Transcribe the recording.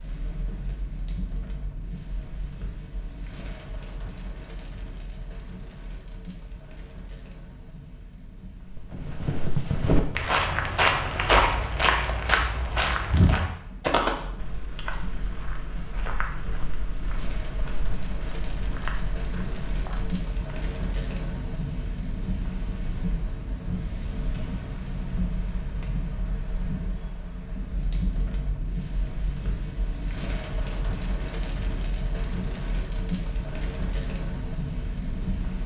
(no speech)